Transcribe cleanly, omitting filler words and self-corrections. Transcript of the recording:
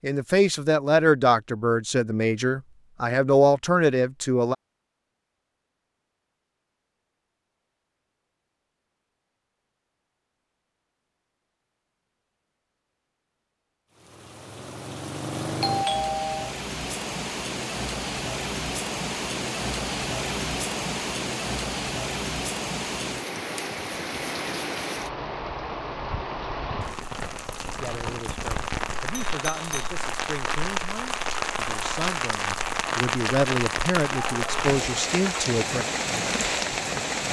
In the face of that letter, Dr. Bird, said the Major, I have no alternative to allow Have you forgotten that this is spring cleaning time? With your sunburn, it would be readily apparent if you expose your skin to it.